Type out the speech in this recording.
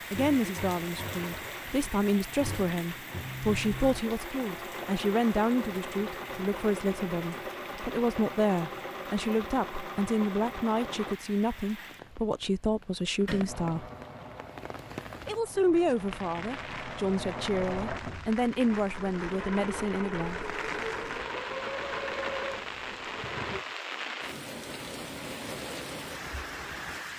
Again Mrs. Darling screamed, this time in distress for him, for she thought he was killed, and she ran down into the street to look for his little body. But it was not there, and she looked up, and in the black night she could see nothing but what she thought was a shooting star. It will soon be over, Father, John said cheerily, and then in rushed Wendy with the medicine in the glove.